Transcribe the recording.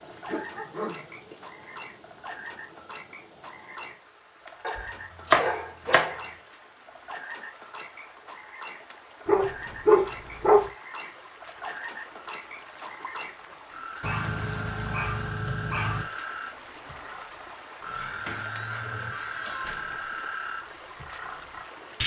(no speech)